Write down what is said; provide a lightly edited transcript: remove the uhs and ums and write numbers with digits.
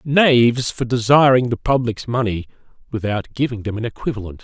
Knaves for desiring the public's money without giving them an equivalent.